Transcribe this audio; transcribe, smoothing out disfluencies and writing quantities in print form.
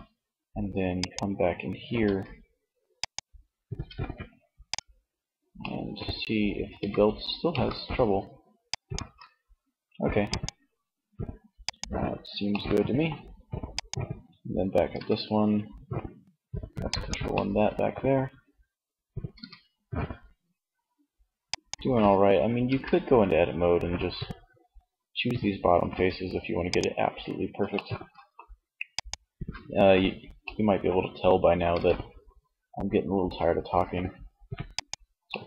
and then come back in here and see if the build still has trouble. Okay, that seems good to me. And then back up this one. Let's control that back there. Doing alright. I mean, you could go into edit mode and just choose these bottom faces if you want to get it absolutely perfect. You might be able to tell by now that I'm getting a little tired of talking. So